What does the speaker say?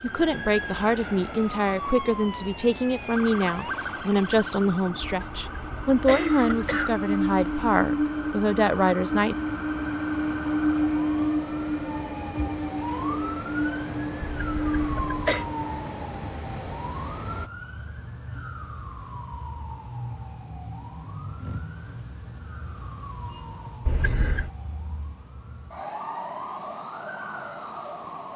You couldn't break the heart of me entire quicker than to be taking it from me now, when I'm just on the home stretch. When Thornton Lyne was discovered in Hyde Park with Odette Rider's night,